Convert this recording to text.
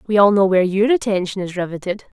We all know where your attention is riveted.